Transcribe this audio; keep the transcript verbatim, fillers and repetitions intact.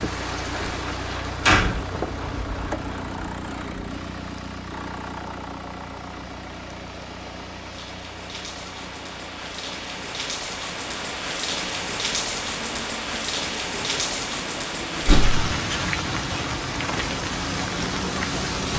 (no speech)